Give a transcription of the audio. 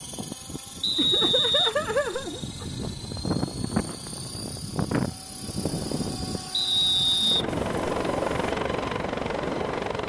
(no speech)